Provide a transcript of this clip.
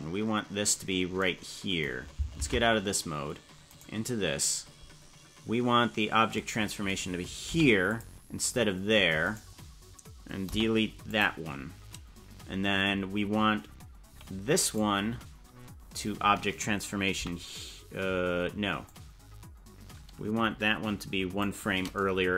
And we want this to be right here. Let's get out of this mode, into this. We want the object transformation to be here instead of there, and delete that one. And then we want this one to object transformation, no. We want that one to be one frame earlier